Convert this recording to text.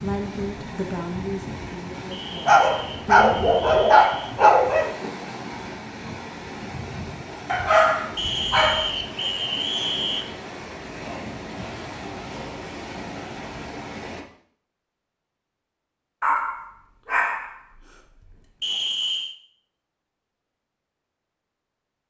Navigate the boundaries of creative creativity.